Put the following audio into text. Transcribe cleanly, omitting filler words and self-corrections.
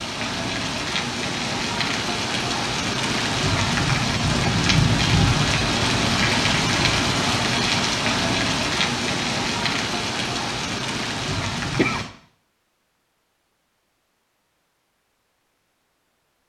(no speech)